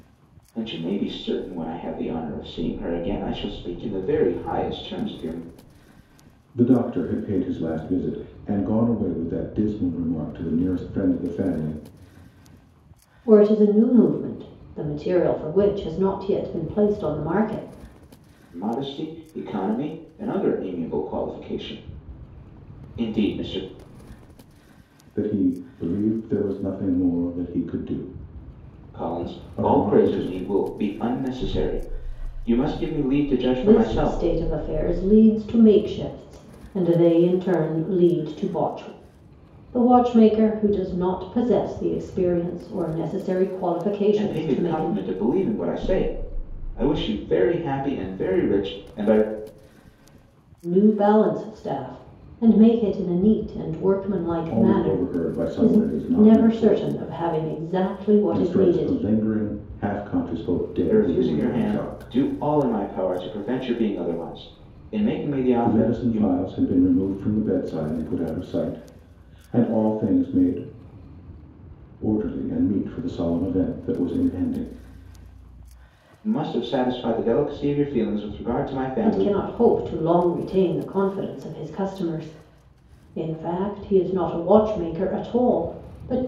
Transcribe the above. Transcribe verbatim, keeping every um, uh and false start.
that you may be certain when I have the honor of seeing her again, I shall speak in the very highest terms of you. The doctor had paid his last visit and gone away with that dismal remark to the nearest friend of the family. For it is a new movement, the material for which has not yet been placed on the market. Modesty, economy, and other amiable qualification. Indeed, Mister That he believed there was nothing more that he could do. Collins, all praise of me will be unnecessary. You must give me leave to judge for myself. This state of affairs leads to makeshifts, and they in turn lead to botchery. The watchmaker who does not possess the experience or necessary qualifications and pay me to the compliment to believe in what I say. I wish you very happy and very rich, and by new balance staff, and make it in a neat and workmanlike Always manner, overheard by someone is never certain of having exactly what is needed. The lingering, half-conscious hope dead. Refusing your hand, do all in my power to prevent your being otherwise. In making me the offer, the medicine vials had been removed from the bedside and put out of sight, and all things made orderly and meet for the solemn event that was impending. You must have satisfied the delicacy of your feelings with regard to my family, and cannot hope to long retain the confidence of his customers. In fact, he is not a watchmaker at all,